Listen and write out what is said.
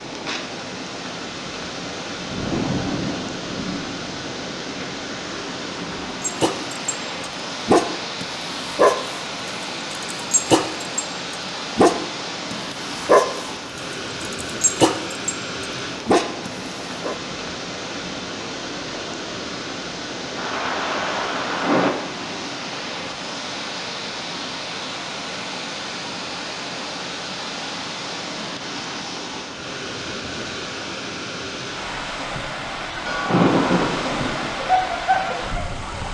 (no speech)